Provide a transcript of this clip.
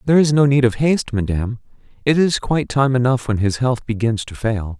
"There is no need of haste, madame. It is quite time enough when his health begins to fail."